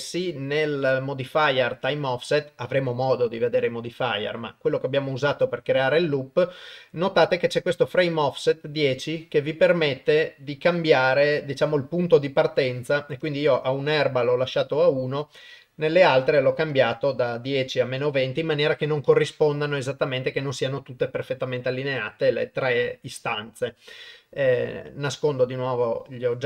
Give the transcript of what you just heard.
Sì, nel modifier time offset avremo modo di vedere i modifier, ma quello che abbiamo usato per creare il loop, notate che c'è questo frame offset 10 che vi permette di cambiare, diciamo, il punto di partenza, e quindi io a un'erba l'ho lasciato a 1, nelle altre l'ho cambiato da 10 a -20 in maniera che non corrispondano esattamente, che non siano tutte perfettamente allineate le 3 istanze. Nascondo di nuovo gli oggetti